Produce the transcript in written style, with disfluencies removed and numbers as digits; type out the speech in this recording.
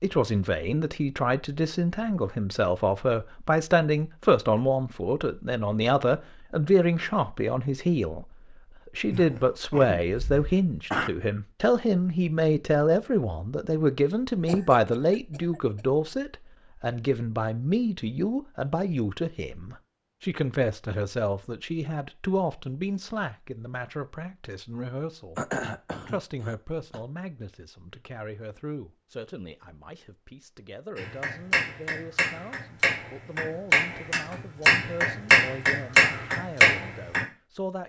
It was in vain that he tried to disentangle himself of her by standing first on one foot, then on the other, and veering sharply on his heel. She did but sway as though hinged to him. "Tell him he may tell everyone that they were given to me by the late Duke of Dorset, and given by me to you, and by you to him." She confessed to herself that she had too often been slack in the matter of practice and rehearsal, trusting her personal magnetism to carry her through. "Certainly I might have pieced together a dozen of the various accounts and put them all into the mouth of one person, or again that higher window, saw that